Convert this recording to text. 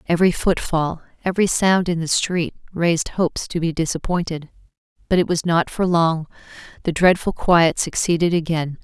Every footfall, every sound in the street raised hopes to be disappointed. But it was not for long. The dreadful quiet succeeded again,